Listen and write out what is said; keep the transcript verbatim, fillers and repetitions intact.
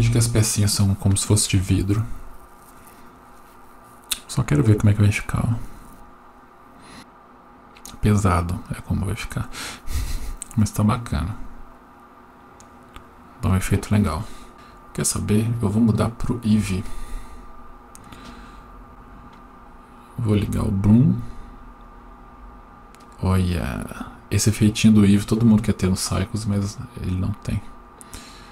Acho que as pecinhas são como se fosse de vidro. Só quero ver como é que vai ficar. Ó. Pesado é como vai ficar. Mas tá bacana. Dá um efeito legal. Quer saber? Eu vou mudar pro Eevee. Vou ligar o Bloom. Olha. Esse efeitinho do Eevee todo mundo quer ter no Cycles, mas ele não tem.